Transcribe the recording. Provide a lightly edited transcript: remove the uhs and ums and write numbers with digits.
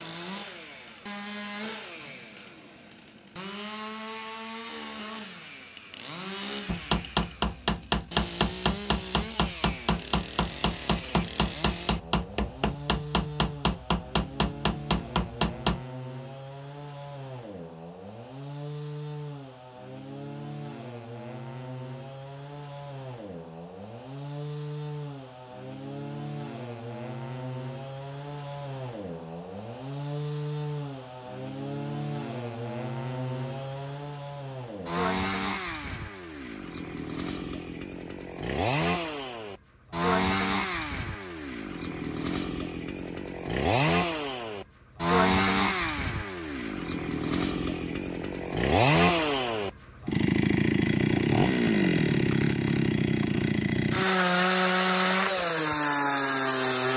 (no speech)